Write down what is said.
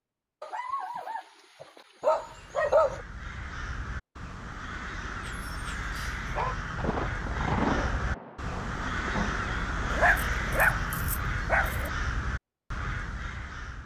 (no speech)